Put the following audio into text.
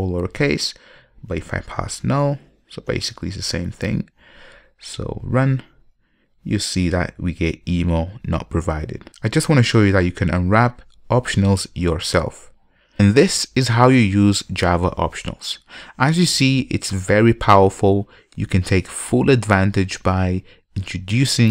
all lowercase. But if I pass null, so basically it's the same thing. So run, you see that we get email not provided. I just want to show you that you can unwrap optionals yourself. And this is how you use Java optionals. As you see, it's very powerful. You can take full advantage by introducing